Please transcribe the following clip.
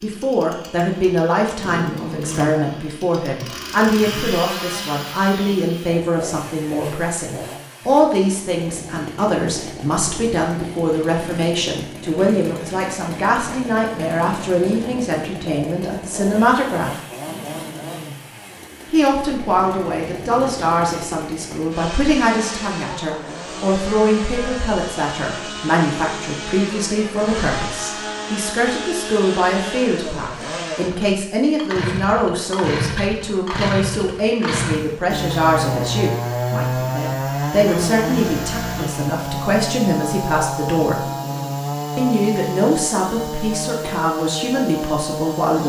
Before, there had been a lifetime of experiment before him, and he had put off this one idly in favour of something more pressing. All these things and others must be done before the Reformation. To William, it was like some ghastly nightmare after an evening's entertainment at the cinematograph. He often whiled away the dullest hours of Sunday school by putting out his tongue at her or throwing paper pellets at her, manufactured previously for the purpose. He skirted the school by a field path, in case any of those narrow souls paid to employ so aimlessly the precious hours of his youth might be there. They would certainly be tactless enough to question him as he passed the door. He knew that no Sabbath peace or calm was humanly possible while